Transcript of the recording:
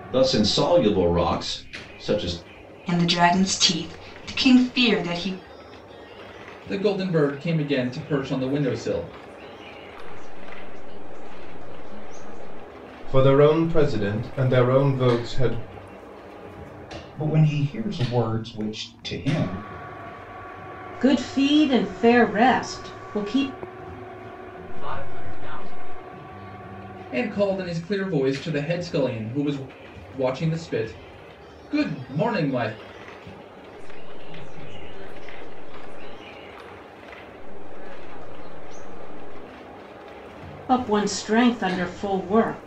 Thus insoluble rocks, such as... And the dragon's teeth, the king feared that he... The golden bird came again to perch on the windowsill. For their own president and their own votes had... But when he hears words which, to him... Good feed and fair rest will keep... 500,000. And called in his clear voice to the head scullion who was watching the spit. Good morning, my... Up one's strength under full work.